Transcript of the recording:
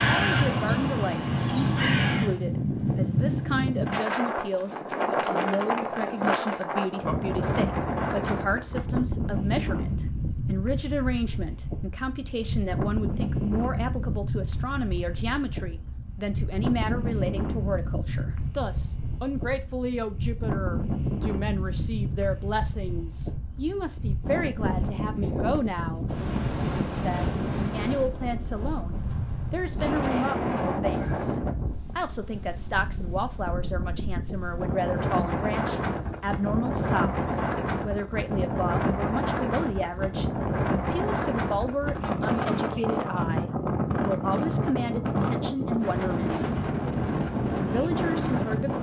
Auto give learn delight seems to be excluded, as this kind of judging appeals to no recognition of beauty for beauty's sake, but to hard systems of measurement and rigid arrangement and computation that one would think more applicable to astronomy or geometry than to any matter relating to horticulture. Thus, ungratefully, O Jupiter, do men receive their blessings. You must be very glad to have me go now, he said. Annual plants alone, there's been a remarkable advance. I also think that stocks and wallflowers are much handsomer when rather tall and branchy. Abnormal size, whether greatly above or much below the average, appeals to the vulgar and uneducated eye, and will always command its attention and wonderment. The villagers who heard the